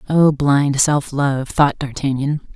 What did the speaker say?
Oh, blind self-love, thought D'Artagnan.